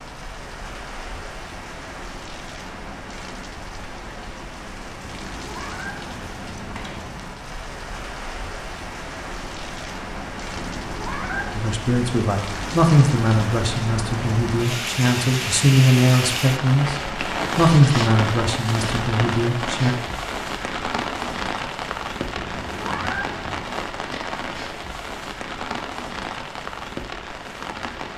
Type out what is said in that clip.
Your spirits were like, nothing's the man of blessing has to do with you, she answered, assuming an air of sprightliness. Nothing's the man of blessing has to do with you, she answered.